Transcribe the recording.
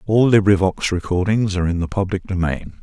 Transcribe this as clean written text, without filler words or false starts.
All LibriVox recordings are in the public domain.